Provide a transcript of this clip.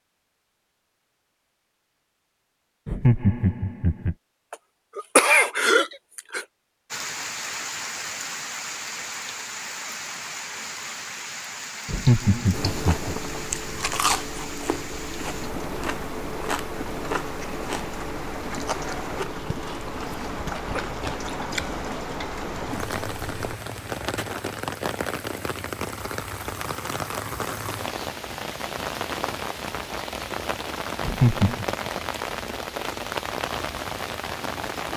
(no speech)